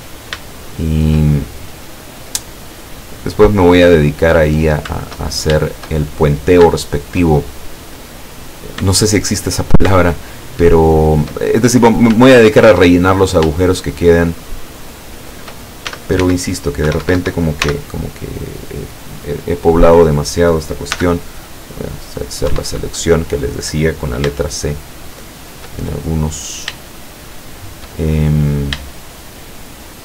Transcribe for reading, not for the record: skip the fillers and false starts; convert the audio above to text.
y después me voy a dedicar ahí a hacer el puenteo respectivo. No sé si existe esa palabra, pero es decir, me voy a dedicar a rellenar los agujeros que quedan. Pero insisto que de repente como que he poblado demasiado esta cuestión. Voy a hacer la selección que les decía con la letra C en algunos.